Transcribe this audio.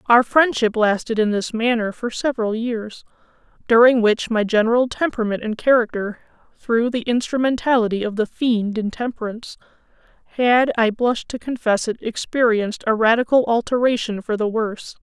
Our friendship lasted in this manner for several years, during which my general temperament and character, through the instrumentality of the fiend intemperance, had, I blush to confess it, experienced a radical alteration for the worse.